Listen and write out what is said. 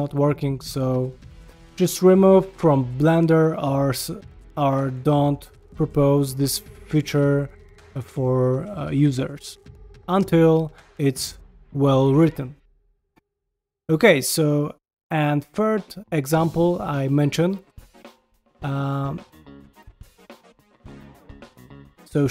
not working, so just remove from Blender or don't propose this feature for users until it's well written. Okay, so and third example I mentioned, so